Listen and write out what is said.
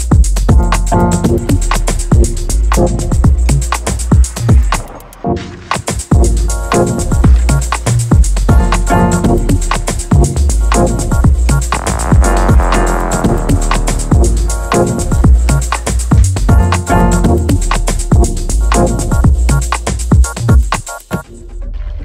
(no speech)